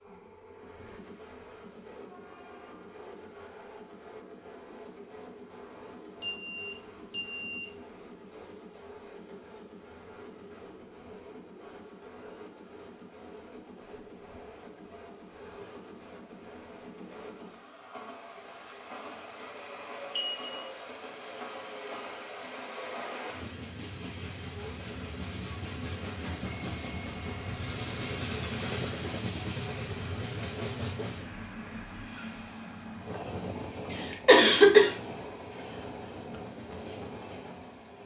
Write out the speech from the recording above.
(no speech)